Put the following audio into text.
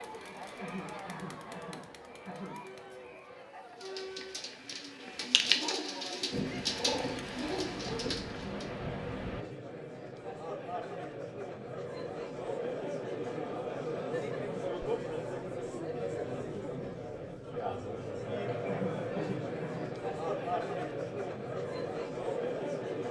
(no speech)